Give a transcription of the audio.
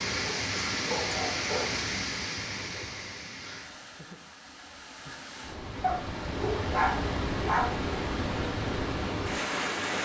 (no speech)